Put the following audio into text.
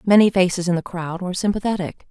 Many faces in the crowd were sympathetic.